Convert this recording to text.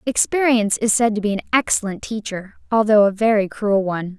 Experience is said to be an excellent teacher, although a very cruel one.